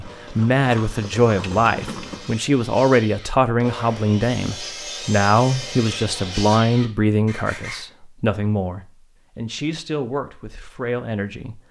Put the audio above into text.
mad with the joy of life, when she was already a tottering, hobbling dame. Now, he was just a blind, breathing carcass, nothing more. And she still worked with frail energy,